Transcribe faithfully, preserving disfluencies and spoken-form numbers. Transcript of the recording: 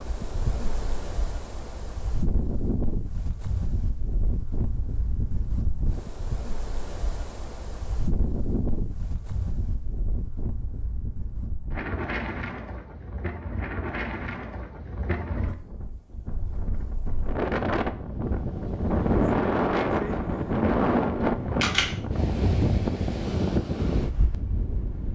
(no speech)